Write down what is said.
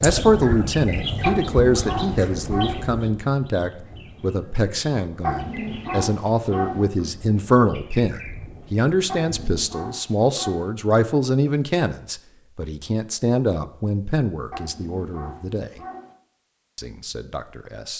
As for the lieutenant, he declares that he had his leave come in contact with a Pekshan gun as an author with his infernal pen. He understands pistols, small swords, rifles, and even cannons, but he can't stand up when pen work is the order of the day, said Dr. S.